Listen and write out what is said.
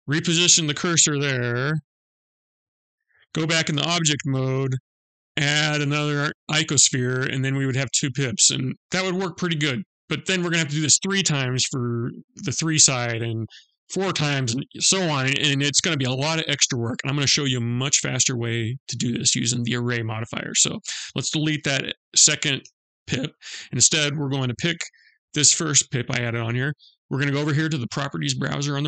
reposition the cursor there, go back in the object mode, add another icosphere, and then we would have 2 pips, and that would work pretty good. But then we're going to have to do this 3 times for the 3 side and 4 times and so on, and it's going to be a lot of extra work. I'm going to show you a much faster way to do this using the array modifier. So let's delete that second pip. Instead, we're going to pick this first pip I added on here. We're going to go over here to the properties browser on the